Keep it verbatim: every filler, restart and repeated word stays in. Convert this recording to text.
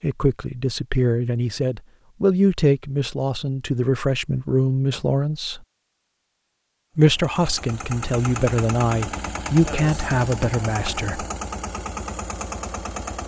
It quickly disappeared, and he said, "Will you take Miss Lawson to the refreshment room, Miss Lawrence?" "Mister Hoskin can tell you better than I. You can't have a better master."